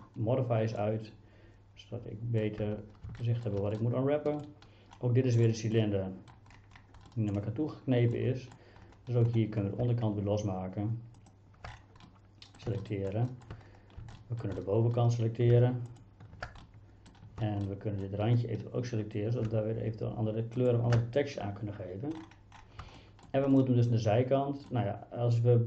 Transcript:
Modify is uit, zodat ik beter zicht heb wat ik moet unwrappen. Ook dit is weer de cilinder die naar elkaar toe geknepen is. Dus ook hier kunnen we de onderkant weer losmaken. Selecteren. We kunnen de bovenkant selecteren. En we kunnen dit randje eventueel ook selecteren, zodat we weer eventueel een andere kleur of andere tekst aan kunnen geven. En we moeten dus naar de zijkant. Nou ja, als we